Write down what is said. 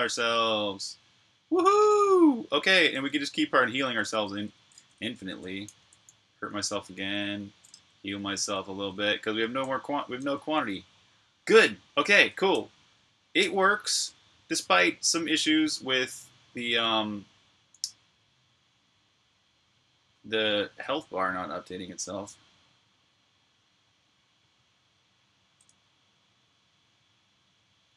ourselves. Woohoo! Okay, and we can just keep on healing ourselves infinitely. Hurt myself again. Heal myself a little bit because we have no more quantity. Good. Okay, cool. It works despite some issues with the health bar not updating itself.